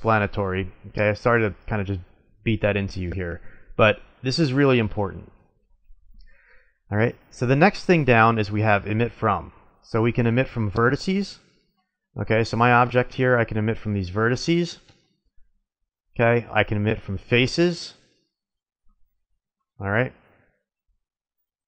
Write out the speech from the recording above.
self-explanatory. Okay, I started to kind of just beat that into you here, but this is really important. All right, so the next thing down is we have emit from. So we can emit from vertices. Okay, so my object here, I can emit from these vertices. Okay, I can emit from faces. All right.